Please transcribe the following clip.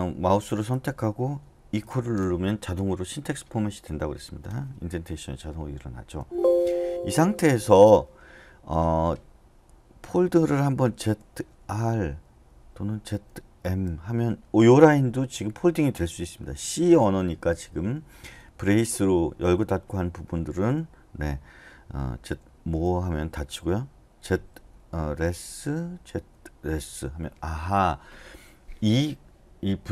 마우스를 선택하고 이퀄을 누르면 자동으로 신텍스 포맷이 된다고 그랬습니다. 인덴테이션이 자동으로 일어나죠. 이 상태에서 폴드를 한번 ZR 또는 ZM 하면 이 라인도 지금 폴딩이 될 수 있습니다. C 언어니까 지금 브레이스로 열고 닫고 한 부분들은 네, 뭐 하면 닫히고요. Z 레스 하면 아하, 이